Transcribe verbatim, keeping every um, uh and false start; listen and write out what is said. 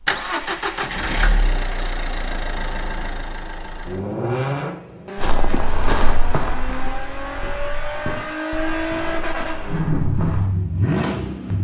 (no speech)